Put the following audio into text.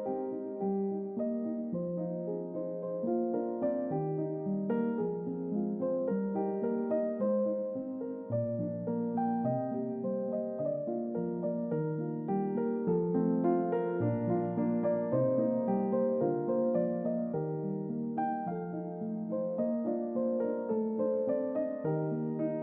(no speech)